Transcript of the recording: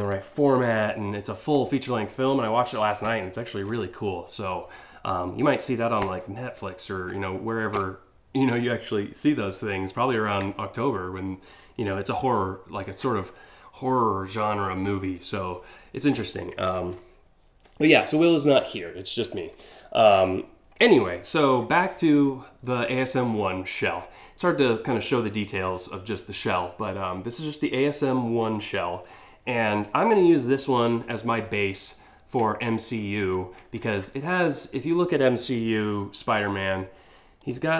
the right format, and it's a full feature-length film, and I watched it last night, and it's actually really cool. So you might see that on like Netflix or, you know, wherever, you know, you actually see those things, probably around October when, you know, it's a horror, like a sort of horror genre movie. So it's interesting. But yeah, so Will is not here. It's just me. Anyway, so back to the ASM-1 shell. It's hard to kind of show the details of just the shell, but this is just the ASM-1 shell. And I'm going to use this one as my base for MCU because it has, if you look at MCU Spider-Man, he's got